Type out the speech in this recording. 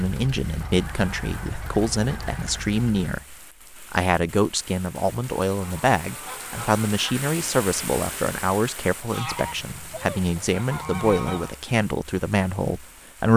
an engine in mid-country with coals in it and a stream near. I had a goat skin of almond oil in the bag, and found the machinery serviceable after an hour's careful inspection, having examined the boiler with a candle through the manhole, and